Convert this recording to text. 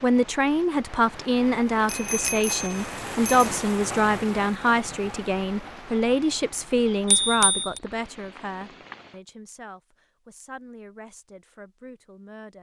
When the train had puffed in and out of the station, and Dobson was driving down High Street again, her ladyship's feelings rather got the better of her. Himself was suddenly arrested for a brutal murder.